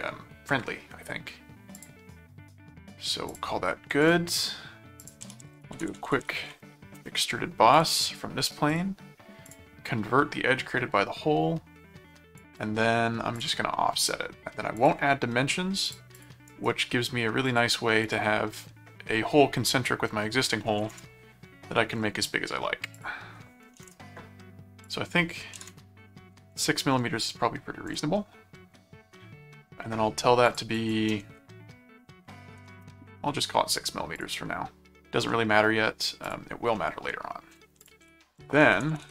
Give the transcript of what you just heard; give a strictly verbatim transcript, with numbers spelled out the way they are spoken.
um, friendly, I think. So we'll call that goods. We'll do a quick extruded boss from this plane. Convert the edge created by the hole. And then I'm just going to offset it. And then I won't add dimensions, which gives me a really nice way to have a hole concentric with my existing hole that I can make as big as I like. So I think six millimeters is probably pretty reasonable. And then I'll tell that to be, I'll just call it six millimeters for now. Doesn't really matter yet. Um, it will matter later on. Then